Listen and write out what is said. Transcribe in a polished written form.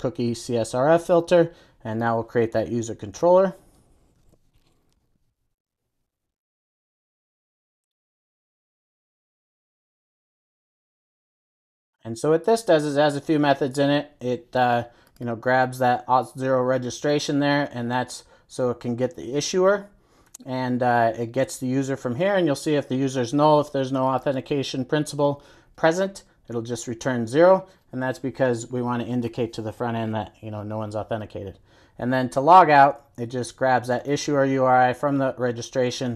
cookie CSRF filter, and now we'll create that user controller. And so what this does is it has a few methods in it. It grabs that Auth0 registration there, and that's so it can get the issuer, and it gets the user from here, and you'll see if the user is null, if there's no authentication principal present, it'll just return 0, and that's because we want to indicate to the front end that no one's authenticated. And then to log out, it just grabs that issuer URI from the registration